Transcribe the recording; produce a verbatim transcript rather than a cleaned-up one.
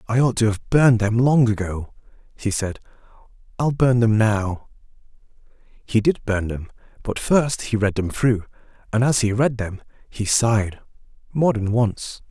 "I ought to have burned them long ago," he said. "I'll burn them now." He did burn them, but first he read them through, and as he read them, he sighed, more than once.